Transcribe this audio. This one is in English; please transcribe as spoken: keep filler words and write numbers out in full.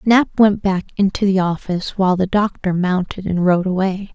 Knapp went back into the office while the doctor mounted and rode away.